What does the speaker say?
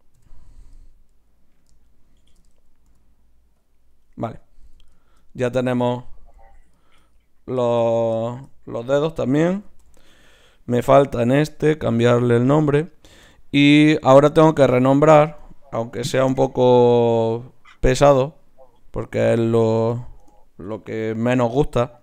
Vale. Ya tenemos los dedos también. Me falta en este cambiarle el nombre. Y ahora tengo que renombrar, aunque sea un poco pesado, porque es lo que menos gusta.